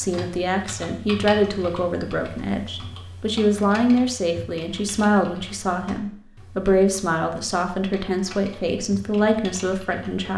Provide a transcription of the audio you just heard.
scene of the accident, he dreaded to look over the broken edge. But she was lying there safely, and she smiled when she saw him, a brave smile that softened her tense white face into the likeness of a frightened child.